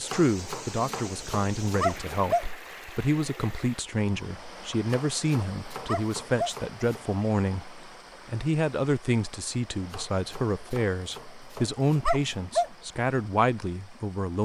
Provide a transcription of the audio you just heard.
It's true, the doctor was kind and ready to help, but he was a complete stranger. She had never seen him till he was fetched that dreadful morning, and he had other things to see to besides her affairs, his own patients, scattered widely over a